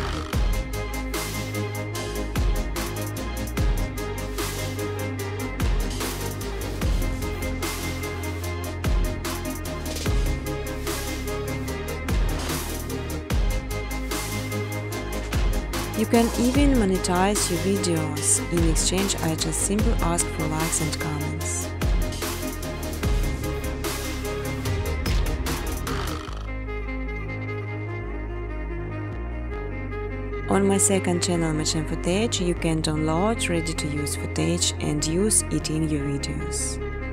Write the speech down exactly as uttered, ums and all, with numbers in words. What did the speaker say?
You can even monetize your videos. In exchange, I just simply ask for likes and comments. On my second channel, Machine Footage, you can download ready-to-use footage and use it in your videos.